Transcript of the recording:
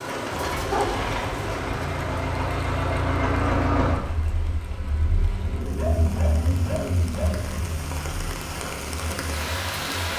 (no speech)